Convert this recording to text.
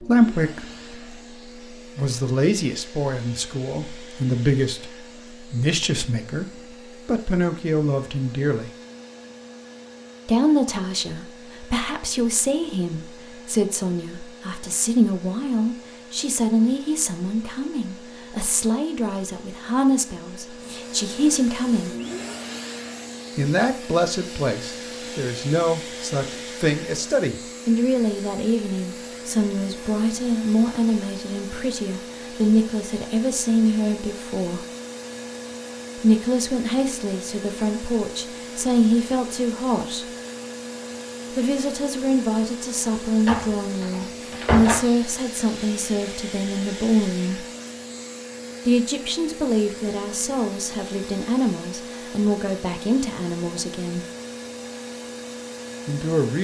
Lampwick was the laziest boy in the school and the biggest mischief maker, but Pinocchio loved him dearly. "Down, Natasha. Perhaps you'll see him," said Sonia. After sitting a while, she suddenly hears someone coming. A sleigh drives up with harness bells. She hears him coming. In that blessed place, there is no such thing as study. And really, that evening, Sonia was brighter, more animated and prettier than Nicholas had ever seen her before. Nicholas went hastily to the front porch, saying he felt too hot. The visitors were invited to supper in the drawing room, and the serfs had something served to them in the ballroom. The Egyptians believed that our souls have lived in animals and will go back into animals again. Into a real